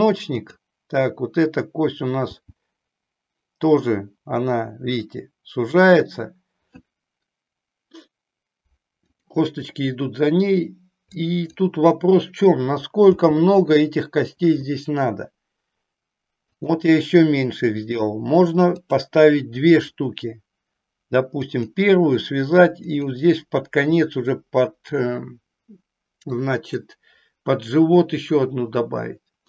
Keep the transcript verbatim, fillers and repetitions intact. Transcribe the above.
позвоночник. Так, вот эта кость у нас тоже, она, видите, сужается. Косточки идут за ней. И тут вопрос в чем? Насколько много этих костей здесь надо? Вот я еще меньше их сделал. Можно поставить две штуки. Допустим, первую связать и вот здесь под конец уже под, значит, под живот еще одну добавить.